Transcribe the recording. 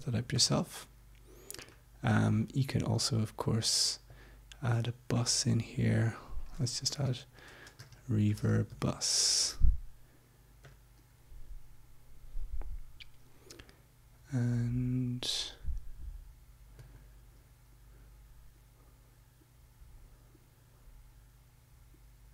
that up yourself. You can also, of course, add a bus in here. Let's just add reverb bus. And